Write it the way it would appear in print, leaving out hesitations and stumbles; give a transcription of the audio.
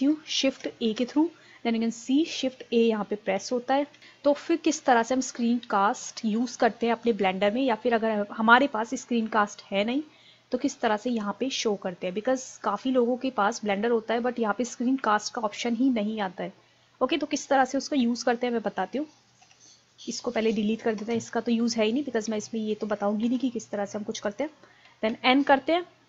हूँ शिफ्ट ए के through, then you can see shift ए यहाँ पे प्रेस होता है। तो फिर किस तरह से हम स्क्रीन कास्ट यूज़ करते हैं अपने ब्लेंडर में, या फिर अगर हमारे पास स्क्रीन कास्ट है नहीं तो किस तरह से यहाँ पे शो करते हैं, बिकॉज काफ़ी लोगों के पास ब्लेंडर होता है बट यहाँ पे स्क्रीन कास्ट का ऑप्शन ही नहीं आता है। ओके, तो किस तरह से उसका यूज़ करते हैं मैं बताती हूँ। इसको पहले डिलीट कर देते हैं, इसका तो यूज़ है ही नहीं बिकॉज मैं इसमें ये तो बताऊँगी नहीं कि किस तरह से हम कुछ करते हैं। देन एन करते हैं,